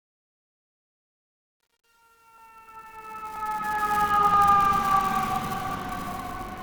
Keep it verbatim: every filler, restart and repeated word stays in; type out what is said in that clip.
(no speech)